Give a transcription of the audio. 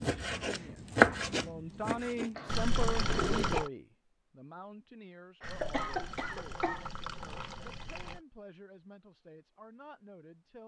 Montani semper liberi. The mountaineers are always free. But pain and pleasure as mental states are not noted till